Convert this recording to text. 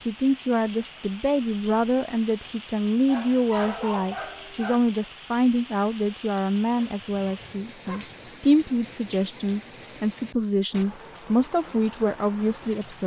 He thinks you are just the baby brother and that he can lead you where he likes. He's only just finding out that you are a man as well as he can. Teamed with suggestions and suppositions, most of which were obviously absurd.